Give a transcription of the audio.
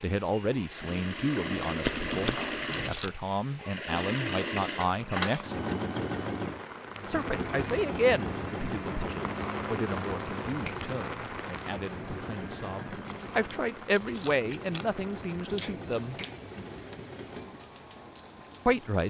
They had already slain 2 of the honest people, after Tom and Alan might not I come next. Serpent, I say again! But in a more subdued tone, and added with a kind of sob, I've tried every way, and nothing seems to suit them. Quite right,